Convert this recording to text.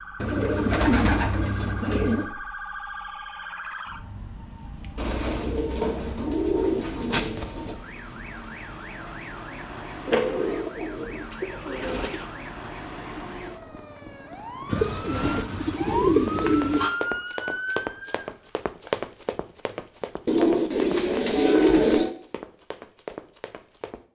(no speech)